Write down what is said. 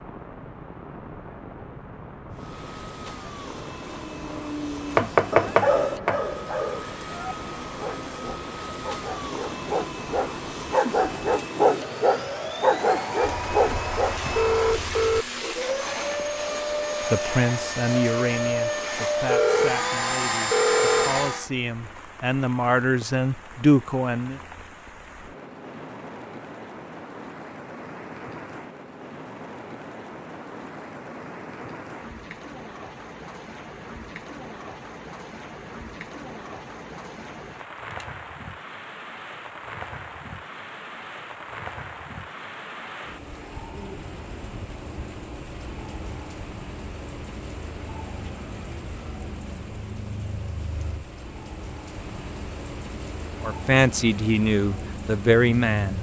The Prince and the Urania, the fat satin lady, the Colosseum, and the martyrs and Duco and... or fancied he knew the very man